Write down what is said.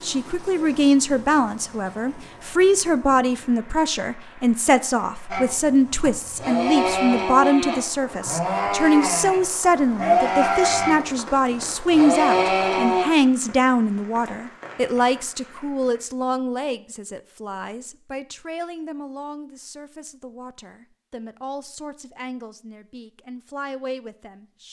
She quickly regains her balance, however, frees her body from the pressure, and sets off, with sudden twists and leaps from the bottom to the surface, turning so suddenly that the fish snatcher's body swings out and hangs down in the water. It likes to cool its long legs as it flies by trailing them along the surface of the water, them at all sorts of angles in their beak, and fly away with them,